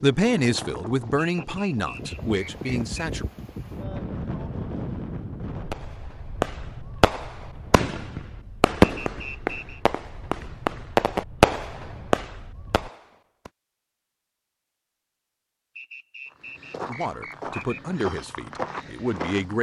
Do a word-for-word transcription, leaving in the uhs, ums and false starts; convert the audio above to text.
The pan is filled with burning pine knots, which, being saturated, water to put under his feet, it would be a great